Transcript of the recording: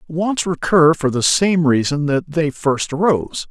wants recur for the same reason that they first arose.